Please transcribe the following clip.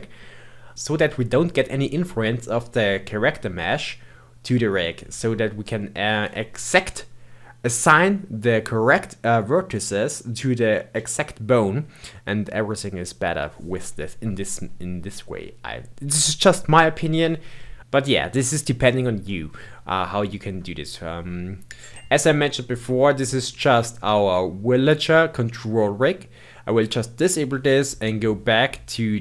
so that we don't get any influence of the character mesh to the rig, so that we can assign the correct vertices to the exact bone, and everything is better with this in this way. This is just my opinion, but yeah, this is depending on you how you can do this. As I mentioned before, this is just our villager control rig. I will just disable this and go back to